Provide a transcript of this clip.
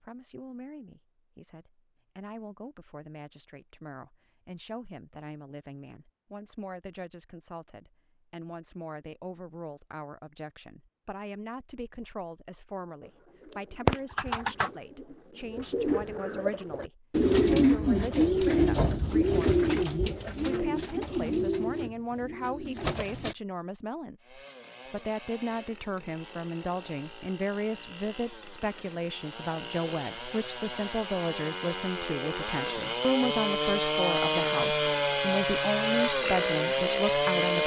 Promise you will marry me," he said, "and I will go before the magistrate tomorrow and show him that I am a living man." Once more the judges consulted, and once more they overruled our objection. "But I am not to be controlled as formerly. My temper is changed of late, changed to what it was originally. You say your religious precepts reformed me. We passed his place this morning and wondered how he could raise such enormous melons." But that did not deter him from indulging in various vivid speculations about Joe Wegg, which the simple villagers listened to with attention. The room was on the first floor of the house, and was the only bedroom which looked out on the